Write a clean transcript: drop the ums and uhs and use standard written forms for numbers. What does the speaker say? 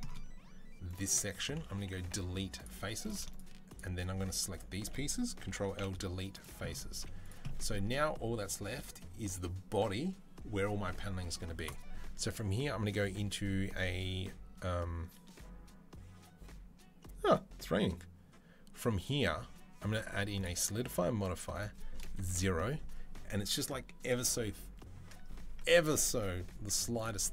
this section, I'm going to go delete faces, and then I'm going to select these pieces, Control L, delete faces. So now all that's left is the body where all my paneling is going to be. So from here, I'm going to go into a, it's raining. From here, I'm going to add in a solidify modifier, 0, and it's just like ever so the slightest